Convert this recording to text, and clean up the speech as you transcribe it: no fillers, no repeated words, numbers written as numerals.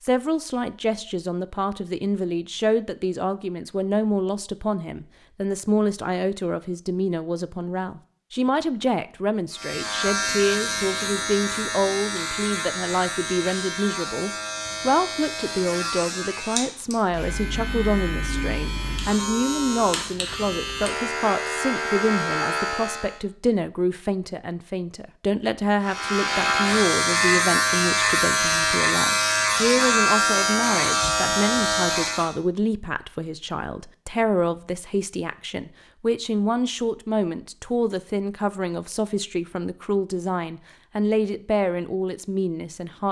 Several slight gestures on the part of the Invalide showed that these arguments were no more lost upon him than the smallest iota of his demeanour was upon Ralph. She might object, remonstrate, shed tears, talk of his being too old, and plead that her life would be rendered miserable. Ralph looked at the old dog with a quiet smile as he chuckled on in this strain, and Newman Noggs in the closet felt his heart sink within him as the prospect of dinner grew fainter and fainter. Don't let her have to look back to yours as the event from which to bake a happier life. Here was an offer of marriage that many titled father would leap at for his child, terror of this hasty action, which in one short moment tore the thin covering of sophistry from the cruel design, and laid it bare in all its meanness and